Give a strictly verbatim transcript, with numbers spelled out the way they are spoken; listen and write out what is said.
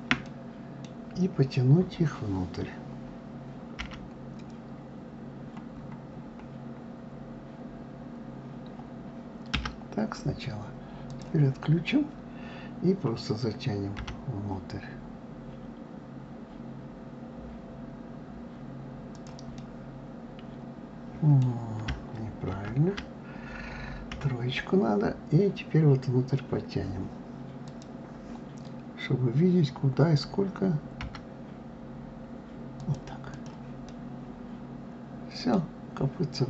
и потянуть их внутрь. Так сначала. Теперь отключим и просто затянем внутрь. Неправильно. Троечку надо. И теперь вот внутрь потянем, чтобы видеть, куда и сколько. Вот так. Все, копытце.